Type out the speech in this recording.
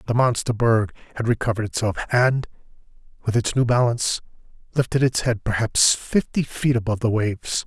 The monster berg had recovered itself and, with its new balance, lifted its head perhaps 50 feet above the waves.